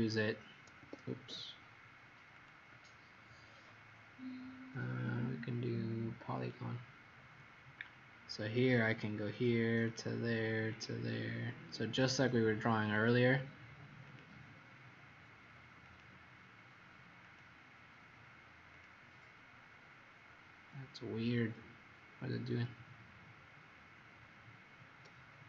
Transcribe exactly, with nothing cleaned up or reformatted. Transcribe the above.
use it. Oops. Uh, we can do polygon. So here I can go here to there to there. So just like we were drawing earlier. That's weird. What is it doing?